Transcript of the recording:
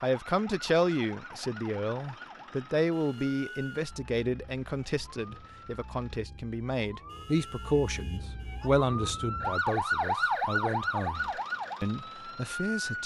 "I have come to tell you," said the Earl, "that they will be investigated and contested, if a contest can be made." These precautions, well understood by both of us, I went home. And affairs had